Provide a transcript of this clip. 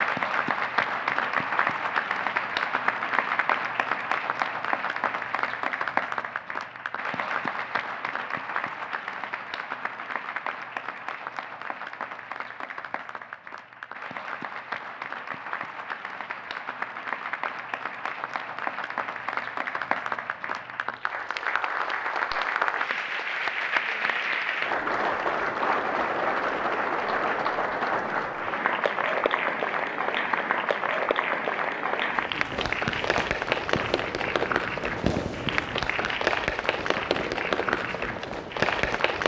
(no speech)